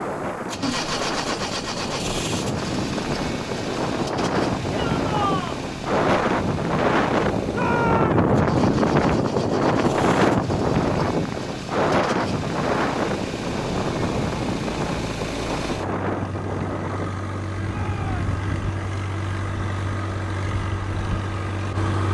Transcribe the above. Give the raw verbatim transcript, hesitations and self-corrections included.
(no speech)